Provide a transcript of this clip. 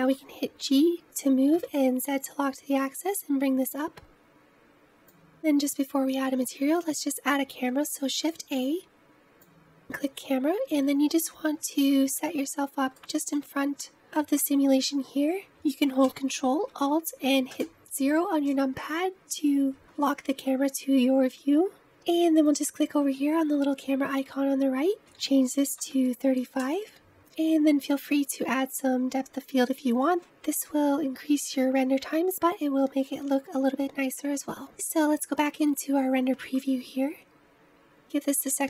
Now we can hit G to move and Z to lock to the axis and bring this up. Then just before we add a material, let's just add a camera. So Shift A, click camera, and then you just want to set yourself up just in front of the simulation here. You can hold Control, Alt, and hit 0 on your numpad to lock the camera to your view. And then we'll just click over here on the little camera icon on the right, change this to 35. And then feel free to add some depth of field if you want. This will increase your render times, but it will make it look a little bit nicer as well. So let's go back into our render preview here. Give this a sec